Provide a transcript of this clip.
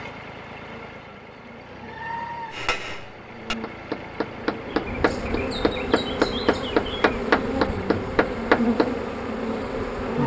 (no speech)